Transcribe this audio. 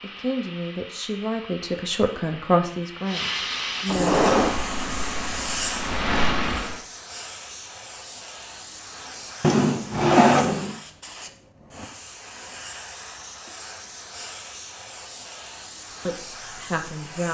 It came to me that she likely took a shortcut across these grounds. What happened